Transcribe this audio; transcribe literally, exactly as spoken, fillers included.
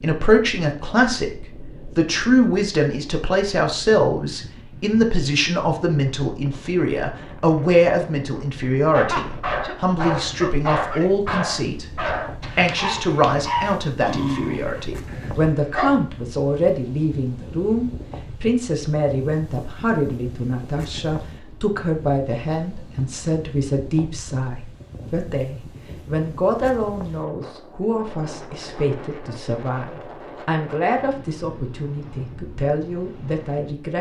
In approaching a classic, the true wisdom is to place ourselves in the position of the mental inferior, aware of mental inferiority, humbly stripping off all conceit, anxious to rise out of that inferiority. When the Count was already leaving the room, Princess Mary went up hurriedly to Natasha, took her by the hand, and said with a deep sigh, "The day when God alone knows who of us is fated to survive. I'm glad of this opportunity to tell you that I regret